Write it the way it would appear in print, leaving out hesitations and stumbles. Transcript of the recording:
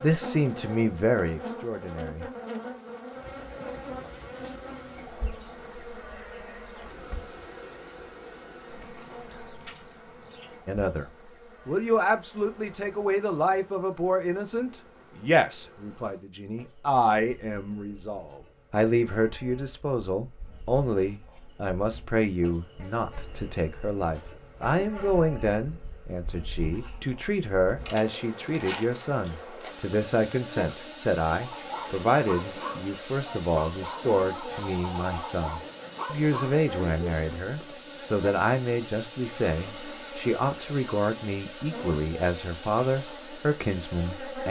This seemed to me very extraordinary. Another. Will you absolutely take away the life of a poor innocent? Yes, replied the genie. I am resolved. I leave her to your disposal. Only I must pray you not to take her life. I am going then, answered she, to treat her as she treated your son. To this I consent, said I, provided you first of all restore to me my son. 12 years of age when I married her, so that I may justly say she ought to regard me equally as her father, her kinsman,